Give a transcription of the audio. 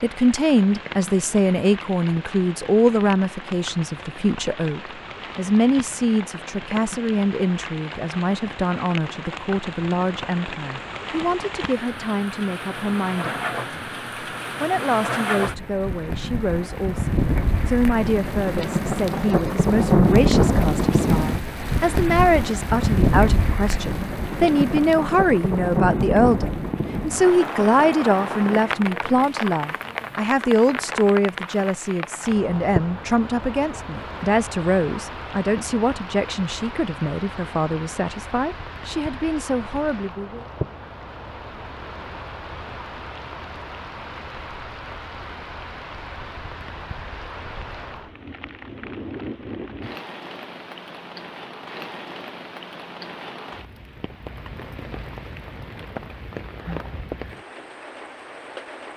It contained, as they say an acorn includes all the ramifications of the future oak, as many seeds of tracasserie and intrigue as might have done honour to the court of a large empire. He wanted to give her time to make up her mind up. When at last he rose to go away, she rose also. "So, my dear Fergus," said he with his most gracious cast of smile, "as the marriage is utterly out of the question, there need be no hurry, you know, about the earldom." And so he glided off and left me plante-la. I have the old story of the jealousy of C and M trumped up against me. And as to Rose, I don't see what objection she could have made if her father was satisfied. She had been so horribly bewildered.